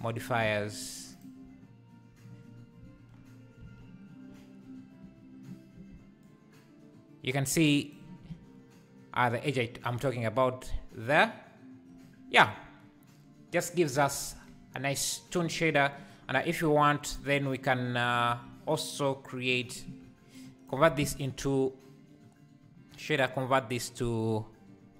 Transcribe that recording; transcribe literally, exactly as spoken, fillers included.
modifiers. You can see uh, the edge I'm talking about there. Yeah, just gives us a nice tone shader. And uh, if you want, then we can uh, also create, convert this into shader, convert this to